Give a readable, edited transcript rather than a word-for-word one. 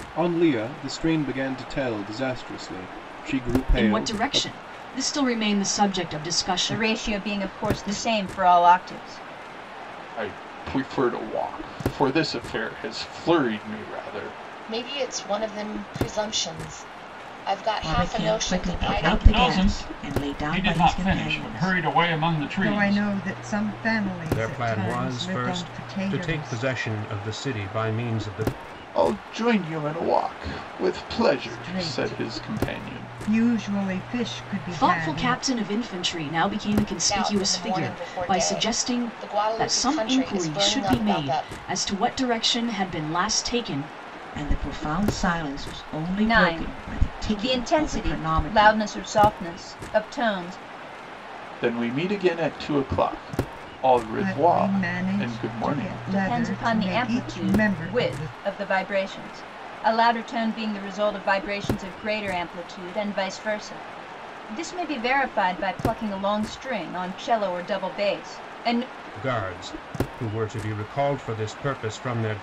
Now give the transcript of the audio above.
On Leah, the strain began to tell disastrously. She grew pale. In what direction? This still remained the subject of discussion. The ratio being, of course, the same for all octaves. I prefer to walk, for this affair has flurried me rather. Maybe it's one of them presumptions. I've got half a notion that I don't know. And lay down he did not finish, but hurried away among the trees. Though I know that some families their plan was first to take possession of the city by means of the... I'll join you in a walk, with pleasure, said his companion. Usually fish could be thoughtful captain of infantry now became a conspicuous figure by suggesting that some inquiry should be made as to what direction had been last taken, and the profound silence was only broken by the ticking the intensity, of the chronometer. Loudness or softness of tones. Then we meet again at 2 o'clock. Au revoir and good morning. Depends upon the amplitude, width of the vibrations. A louder tone being the result of vibrations of greater amplitude and vice versa. This may be verified by plucking a long string on cello or double bass. And guards, who were to be recalled for this purpose from their